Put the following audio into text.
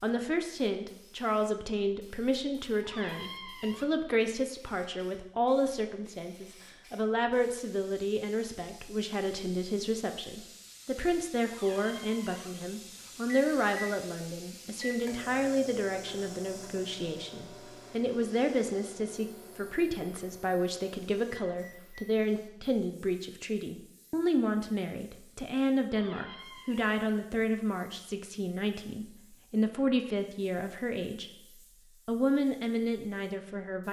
On the first hint, Charles obtained permission to return, and Philip graced his departure with all the circumstances of elaborate civility and respect which had attended his reception. The prince, therefore, and Buckingham, on their arrival at London, assumed entirely the direction of the negotiation, and it was their business to seek for pretenses by which they could give a colour to their intended breach of treaty. Only Want married, to Anne of Denmark, who died on the 3rd of March, 1619, in the 45th year of her age, a woman eminent neither for her